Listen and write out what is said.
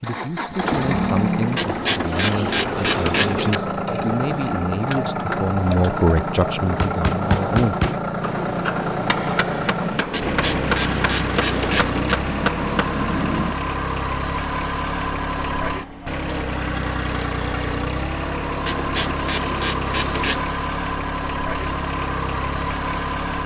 It is useful to know something of the manners and obligations that we may be enabled to form a more correct judgment regarding our own conduct.